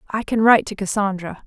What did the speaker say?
I can write to Cassandra.